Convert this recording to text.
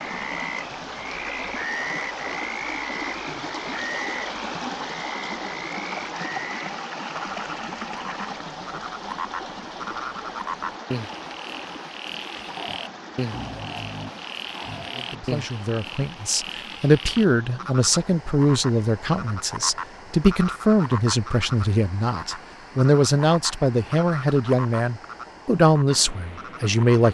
The pleasure of their acquaintance, and appeared, on a second perusal of their countenances, to be confirmed in his impression that he had not, when there was announced by the hammer-headed young man, "Go down this way, as you may like